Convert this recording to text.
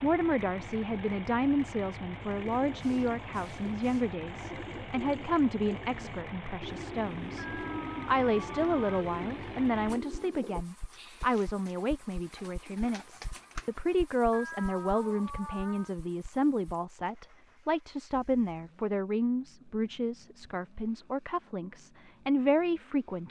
Mortimer Darcy had been a diamond salesman for a large New York house in his younger days, and had come to be an expert in precious stones. I lay still a little while, and then I went to sleep again. I was only awake maybe 2 or 3 minutes. The pretty girls and their well-groomed companions of the assembly ball set liked to stop in there for their rings, brooches, scarf pins, or cufflinks, and very frequent